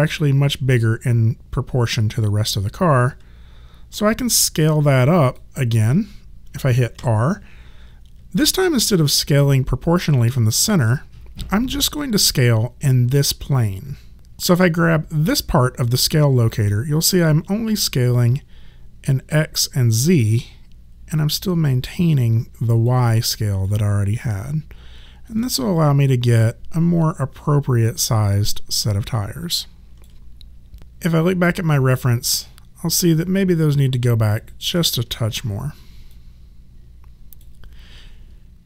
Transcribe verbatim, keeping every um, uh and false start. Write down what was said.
actually much bigger in proportion to the rest of the car. So I can scale that up again if I hit R. This time, instead of scaling proportionally from the center, I'm just going to scale in this plane. So if I grab this part of the scale locator, you'll see I'm only scaling in X and Z, and I'm still maintaining the Y scale that I already had. And this will allow me to get a more appropriate sized set of tires. If I look back at my reference, I'll see that maybe those need to go back just a touch more.